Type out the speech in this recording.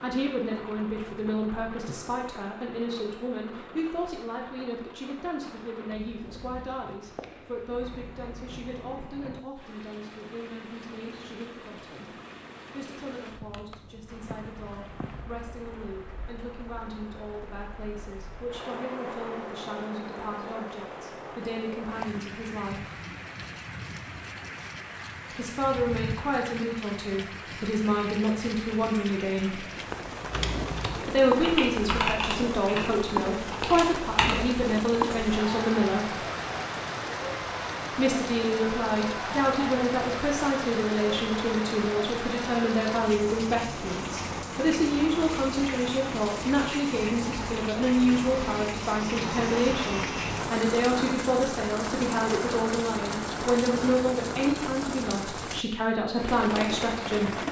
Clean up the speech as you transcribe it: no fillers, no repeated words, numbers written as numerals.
And he would never go and bid for the mill on purpose to spite her, an innocent woman, who thought it likely enough that she had danced with him in their youth at Squire Darleigh's, for at those big dances she had often and often danced with young men whose names she had forgotten. Mr. Tulliver paused just inside the door, resting on Luke, and looking round him at all the bare places, which for him were filled with the shadows of departed objects, the daily companions of his life. His father remained quiet a minute or two, but his mind did not seem to be wandering again. There were good reasons for purchasing Dol Cote Mill, quite apart from any benevolent vengeance on the miller. Mr. Dealey replied, doubted whether that was precisely the relation between the two mills which would determine their value as investments, but this unusual concentration of thought naturally gave Mr. Tulliver an unusual power of decisive determination, and a day or two before the sale, to be held at the Golden Lion, when there was no longer any time to be lost, she carried out her plan by a stratagem.